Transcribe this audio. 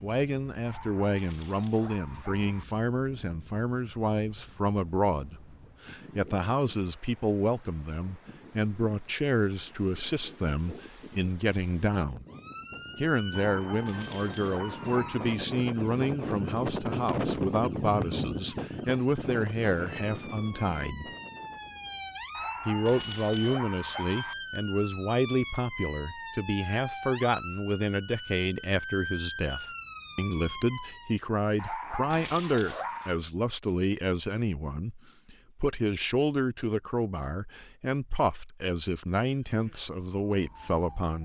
Wagon after wagon rumbled in, bringing farmers and farmers' wives from abroad. At the houses people welcomed them and brought chairs to assist them in getting down. Here and there women or girls were to be seen running from house to house without bodices and with their hair half untied. He wrote voluminously and was widely popular, to be half forgotten within a decade after his death. Being lifted, he cried, "Cry under!" as lustily as anyone, put his shoulder to the crowbar, and puffed as if 9/10 of the weight fell upon